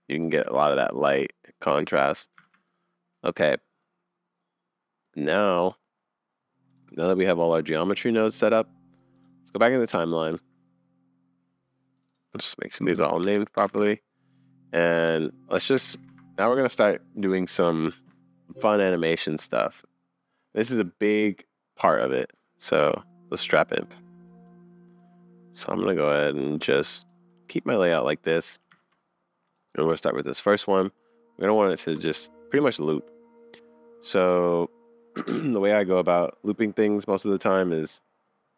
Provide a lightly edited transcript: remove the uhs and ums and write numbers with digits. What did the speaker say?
you can get a lot of that light contrast. Okay. Now that we have all our geometry nodes set up, let's go back in the timeline. Let's make sure these are all named properly. And now we're going to start doing some fun animation stuff. This is a big part of it. So let's strap imp. So I'm going to go ahead and just keep my layout like this. And we're going to start with this first one. We're going to want it to just pretty much loop. So the way I go about looping things most of the time is